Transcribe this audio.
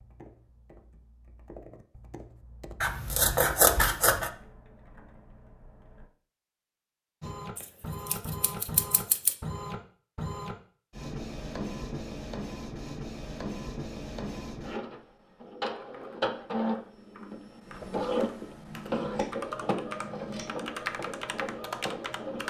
(no speech)